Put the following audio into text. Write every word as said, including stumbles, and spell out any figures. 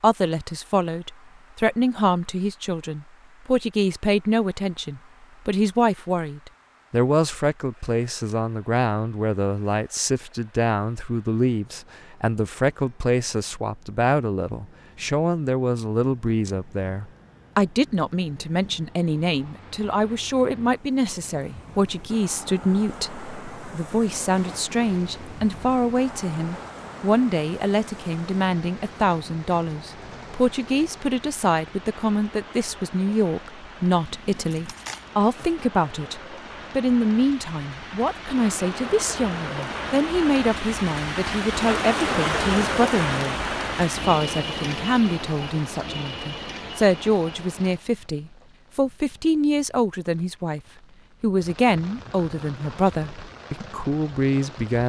Other letters followed, threatening harm to his children. Portuguese paid no attention, but his wife worried. There was freckled places on the ground where the light sifted down through the leaves, and the freckled places swapped about a little, showing there was a little breeze up there. I did not mean to mention any name till I was sure it might be necessary. Portuguese stood mute. The voice sounded strange and far away to him. One day a letter came demanding a thousand dollars. Portuguese put it aside with the comment that this was New York, not Italy. I'll think about it. But in the meantime, what can I say to this young woman? Then he made up his mind that he would tell everything to his brother-in-law, as far as everything can be told in such a matter. Sir George was near fifty, full fifteen years older than his wife, who was again older than her brother. A cool breeze began